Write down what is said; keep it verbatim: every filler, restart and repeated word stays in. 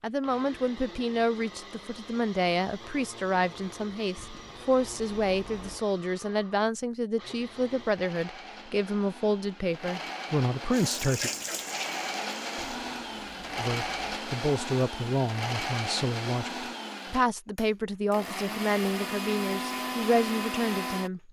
At the moment when Peppino reached the foot of the Mandea, a priest arrived in some haste, forced his way through the soldiers, and advancing to the chief of the Brotherhood, gave him a folded paper. We're not a prince, Turkey. To bolster up the wrong with my solar logic. Passed the paper to the officer commanding the carbineers, who read and returned it to him.